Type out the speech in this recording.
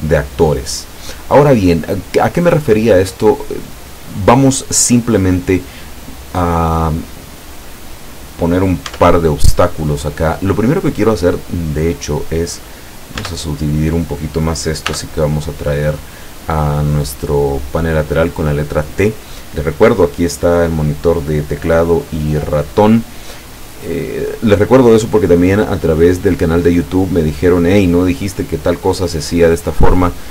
de actores. Ahora bien, ¿a qué me refería esto? Vamos simplemente a poner un par de obstáculos acá. Lo primero que quiero hacer, de hecho, es, vamos a subdividir un poquito más esto, así que vamos a traer a nuestro panel lateral con la letra T. Les recuerdo, aquí está el monitor de teclado y ratón. Les recuerdo eso porque también a través del canal de YouTube me dijeron: hey, no dijiste que tal cosa se hacía de esta forma.